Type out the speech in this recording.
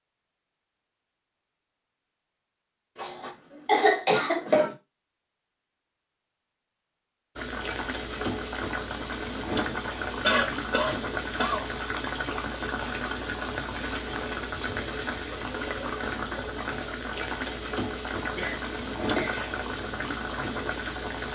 (no speech)